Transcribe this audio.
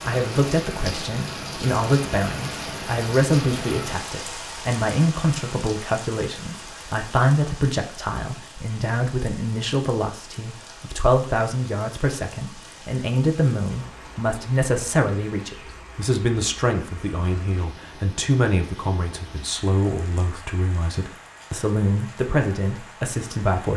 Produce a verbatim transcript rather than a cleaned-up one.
I have looked at the question in all its bearings. I have resolutely attacked it, and by incontrovertible calculations, I find that a projectile endowed with an initial velocity of twelve thousand yards per second and aimed at the moon must necessarily reach it. This has been the strength of the Iron Heel, and too many of the comrades have been slow or loath to realize it. The saloon, the president, assisted by four